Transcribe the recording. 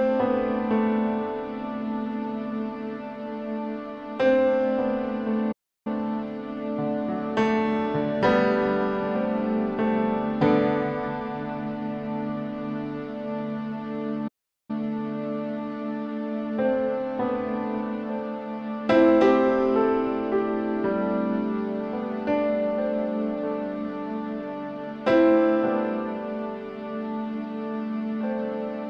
(no speech)